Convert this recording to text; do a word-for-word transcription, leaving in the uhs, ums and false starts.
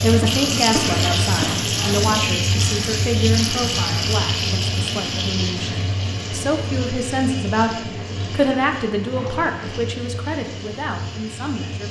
There was a faint gaslight outside, and the watchers could see her figure and profile black against the slight illumination. So few of his senses about him could have acted the dual part with which he was credited without, in some measure,